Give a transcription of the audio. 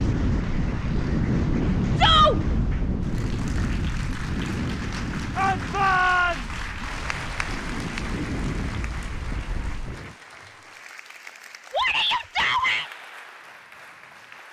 Zo! Advance!